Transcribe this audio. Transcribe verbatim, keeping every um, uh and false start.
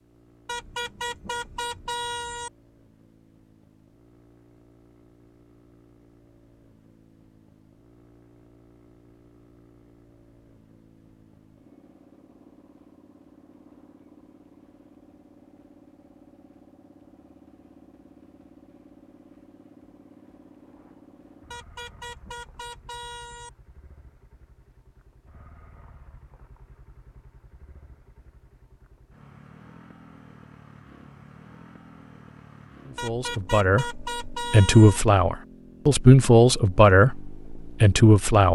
Spoonfuls of butter and two of flour. Spoonfuls of butter and two of flour.